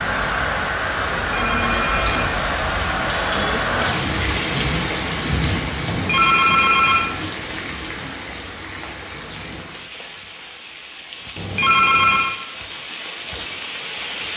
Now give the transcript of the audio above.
(no speech)